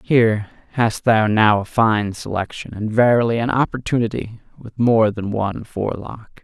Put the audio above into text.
Here hast thou now a fine selection, and verily an opportunity with more than one forelock.